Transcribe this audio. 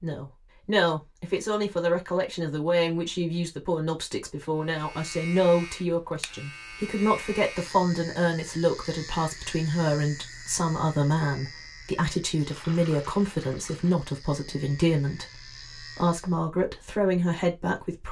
No. No, if it's only for the recollection of the way in which you've used the poor knobsticks before now, I say no to your question. He could not forget the fond and earnest look that had passed between her and some other man, the attitude of familiar confidence, if not of positive endearment. Asked Margaret, throwing her head back with